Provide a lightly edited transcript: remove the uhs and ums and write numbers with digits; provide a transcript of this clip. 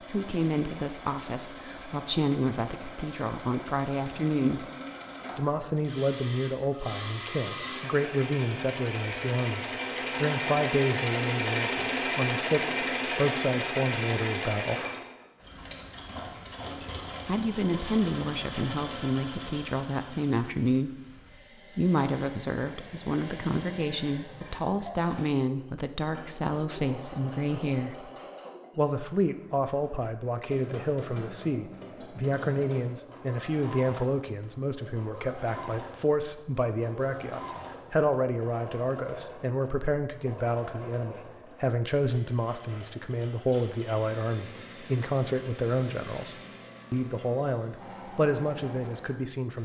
who came into this office while Channing was at the cathedral on Friday afternoon. Demosthenes led them near to Olpae and encamped, a great ravine separating the two armies. During 5 days they remained inactive. On the 6th, both sides formed in order of battle. Had you been attending worship in Helstonleigh Cathedral that same afternoon, you might have observed, as one of the congregation, a tall, stout man with a dark, sallow face and grey hair. While the fleet off Olpae blockaded the hill from the sea, the Acarnanians and a few of the Amphilochians, most of whom were kept back by force by the Ambraciots, had already arrived at Argos and were preparing to give battle to the enemy, having chosen Demosthenes to command the whole of the allied army, in concert with their own generals, lead the whole island, but as much of it as could be seen from